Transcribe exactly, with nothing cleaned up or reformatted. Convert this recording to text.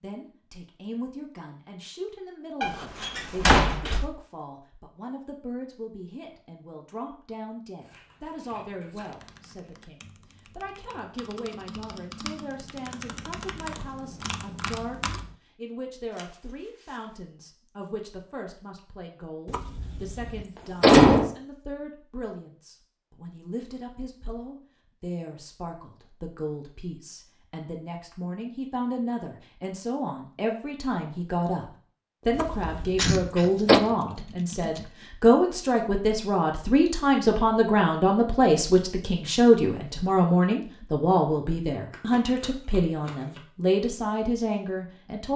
Then take aim with your gun and shoot in the middle of them. They will let the cloak fall, but one of the birds will be hit and will drop down dead. That is all very well, said the king, but I cannot give away my daughter until there stands in front of my palace a garden in which there are three fountains, of which the first must play gold, the second diamonds, and the third brilliants. But when he lifted up his pillow, there sparkled the gold piece, and the next morning he found another, and so on every time he got up. Then the crab gave her a golden rod, and said, "Go and strike with this rod three times upon the ground on the place which the king showed you, and tomorrow morning the wall will be there." The hunter took pity on them, laid aside his anger, and told